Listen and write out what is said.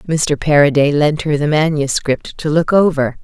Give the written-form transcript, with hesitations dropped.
Mr. Paraday lent her the manuscript to look over.